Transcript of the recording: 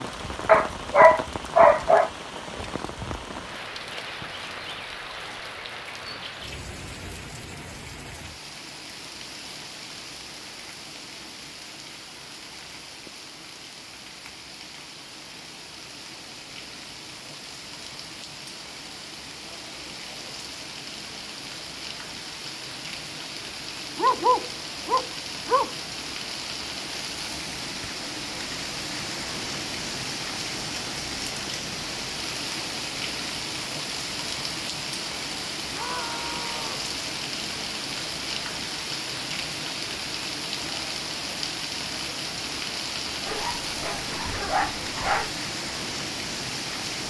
(no speech)